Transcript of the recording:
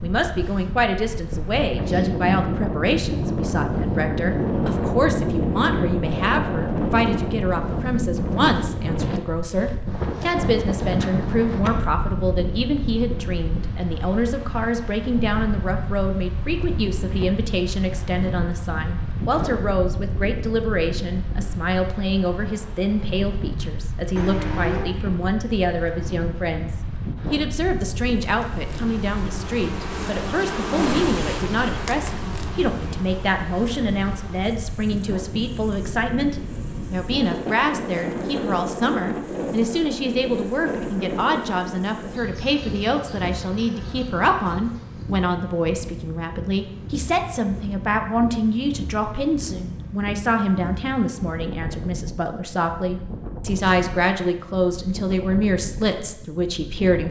"We must be going quite a distance away, judging by all the preparations," besought Ned Rector. "Of course, if you want her, you may have her, provided you get her off the premises at once," answered the grocer. Tad's business venture had proved more profitable than even he had dreamed, and the owners of cars breaking down in the rough road made frequent use of the invitation extended on the sign. Walter rose with great deliberation, a smile playing over his thin, pale features, as he looked quietly from one to the other of his young friends. He had observed the strange outfit coming down the street, but at first the full meaning of it did not impress him. "You don't mean to make that motion," announced Ned, springing to his feet full of excitement. "There'll be enough grass there to keep her all summer, and as soon as she is able to work I can get odd jobs enough with her to pay for the oats that I shall need to keep her up on," went on the boy, speaking rapidly. "He said something about wanting you to drop in soon, when I saw him downtown this morning," answered Mrs. Butler softly. His eyes gradually closed until they were mere slits through which he peered